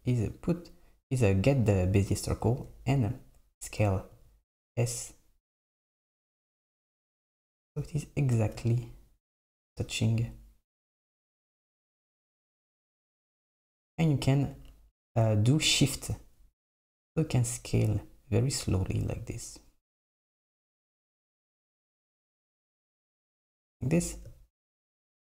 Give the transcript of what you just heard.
is get the Bezier circle and scale S. So it is exactly touching. And you can do shift. So you can scale very slowly like this. Like this.